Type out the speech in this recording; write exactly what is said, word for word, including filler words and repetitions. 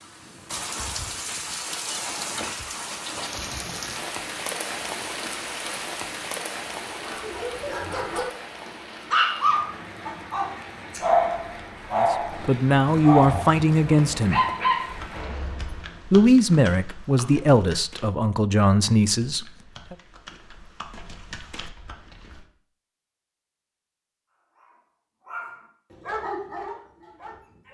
But now you are fighting against him. Louise Merrick was the eldest of Uncle John's nieces.